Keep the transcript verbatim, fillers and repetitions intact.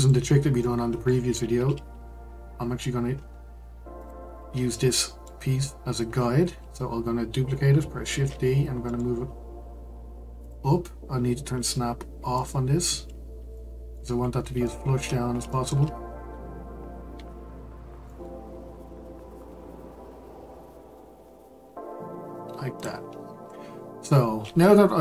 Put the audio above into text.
Isn't the trick that we done on the previous video. I'm actually going to use this piece as a guide, so I'm going to duplicate it, press Shift D, I'm going to move it up. I need to turn snap off on this because I want that to be as flush down as possible. Like that. So now that